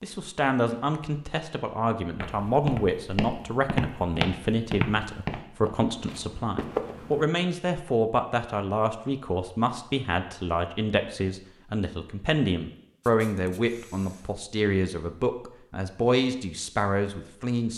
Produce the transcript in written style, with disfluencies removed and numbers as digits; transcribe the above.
This will stand as uncontestable argument that our modern wits are not to reckon upon the infinity of matter for a constant supply. What remains therefore but that our last recourse must be had to large indexes and little compendium, throwing their wit on the posteriors of a book, as boys do sparrows with flinging